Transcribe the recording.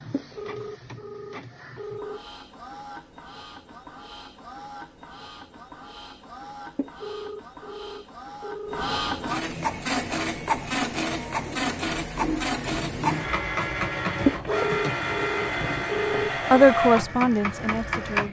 Other correspondence in Exeter